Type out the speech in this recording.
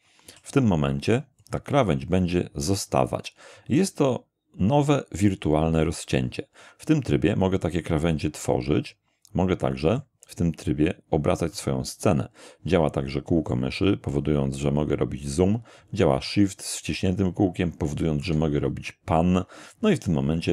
W tym momencie ta krawędź będzie zostawać. Jest to nowe wirtualne rozcięcie. W tym trybie mogę takie krawędzie tworzyć. Mogę także w tym trybie obracać swoją scenę. Działa także kółko myszy, powodując, że mogę robić zoom. Działa Shift z wciśniętym kółkiem, powodując, że mogę robić pan. No i w tym momencie